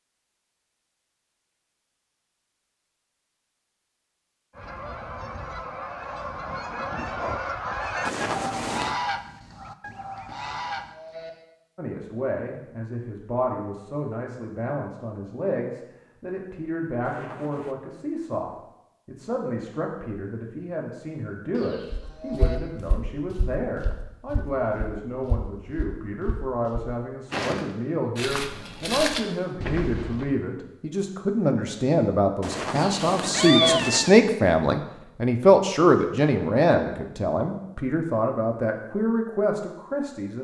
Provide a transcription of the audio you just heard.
funniest way, as if his body was so nicely balanced on his legs that it teetered back and forth like a seesaw. It suddenly struck Peter that if he hadn't seen her do it, he wouldn't have known she was there. "I'm glad it is no one but you, Peter, for I was having a splendid meal here, and I should have hated to leave it." He just couldn't understand about those cast-off suits of the snake family, and he felt sure that Jenny Wren could tell him. Peter thought about that queer request of Cressy's